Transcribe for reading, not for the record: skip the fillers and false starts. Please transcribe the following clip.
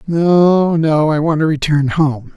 No, I want to return home.